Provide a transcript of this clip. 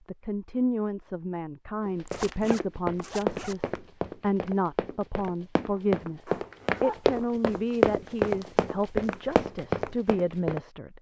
The continuance of mankind depends upon justice and not upon forgiveness. It can only be that he is helping justice to be administered.